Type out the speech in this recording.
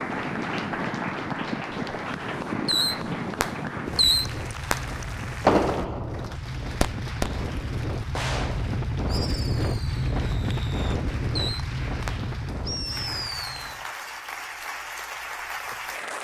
(no speech)